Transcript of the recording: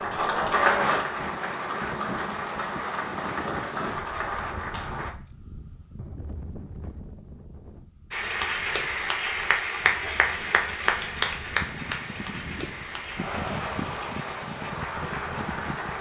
(no speech)